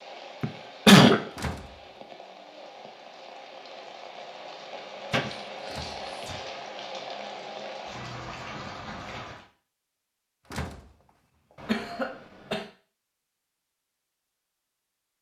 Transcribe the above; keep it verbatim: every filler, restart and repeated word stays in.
(no speech)